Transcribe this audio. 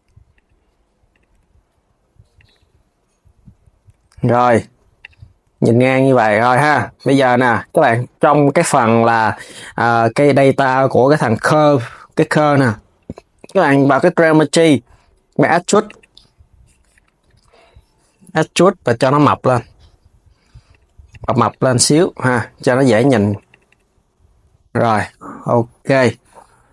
Rồi, nhìn ngang như vậy rồi ha. Bây giờ nè các bạn, trong cái phần là cái data của cái thằng curve, cái curve nè, các bạn vào cái geometry, mẹ add chút và cho nó mập lên xíu ha, cho nó dễ nhìn. Rồi, ok.